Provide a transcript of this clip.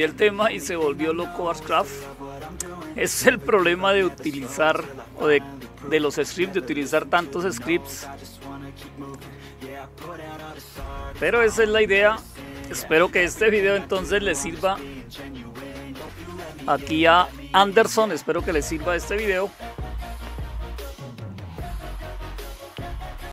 El tema y se volvió loco Barscraft. Es el problema de utilizar o de los scripts, de utilizar tantos scripts. Pero esa es la idea. Espero que este video entonces le sirva aquí a Anderson. Espero que le sirva este video.